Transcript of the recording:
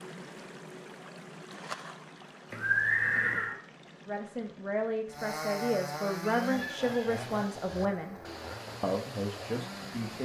Reticent, rarely expressed ideas were reverent, chivalrous ones of women. Love has just